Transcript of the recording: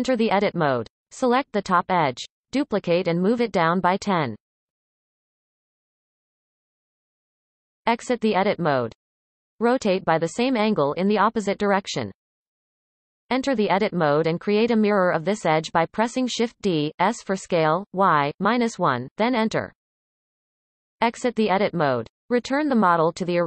Enter the edit mode. Select the top edge. Duplicate and move it down by 10. Exit the edit mode. Rotate by the same angle in the opposite direction. Enter the edit mode and create a mirror of this edge by pressing Shift-D, S for scale, Y, -1, then enter. Exit the edit mode. Return the model to the